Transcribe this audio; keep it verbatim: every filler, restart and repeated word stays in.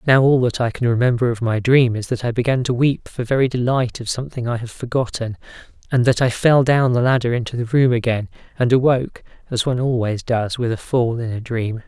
Now all that I can remember of my dream is that I began to weep for very delight of something I have forgotten, and that I fell down the ladder into the room again, and awoke, as one always does with a fall in a dream.